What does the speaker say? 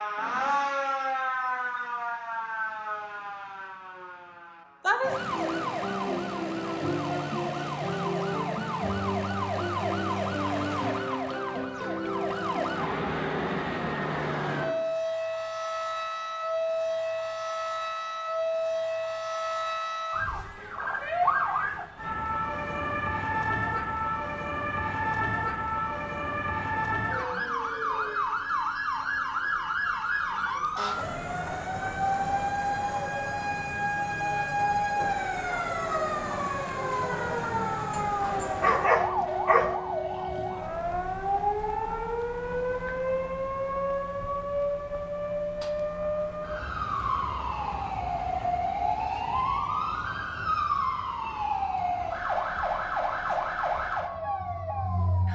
(no speech)